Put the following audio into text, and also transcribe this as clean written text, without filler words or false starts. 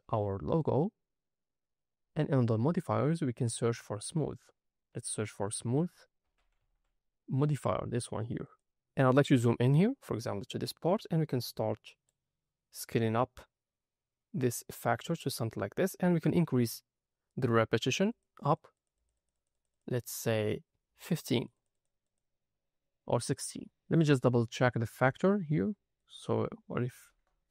our logo. And in the modifiers, we can search for smooth. Let's search for smooth modifier, this one here. And I'd like to zoom in here, for example, to this part, and we can start scaling up this factor to something like this, and we can increase the repetition up, let's say 15 or 16. Let me just double check the factor here. So what if